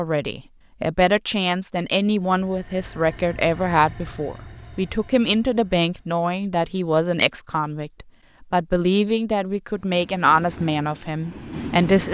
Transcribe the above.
already. A better chance than anyone with his record ever had before. We took him into the bank knowing that he was an ex-convict, but believing that we could make an honest man of him, and this